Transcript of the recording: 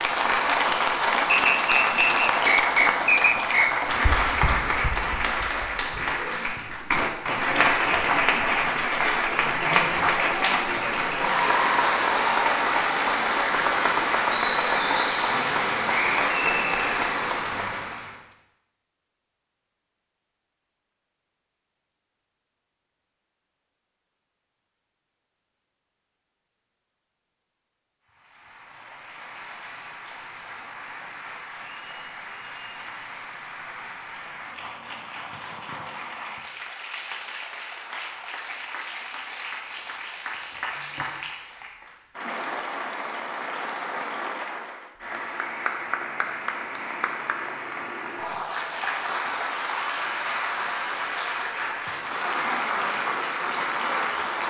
(no speech)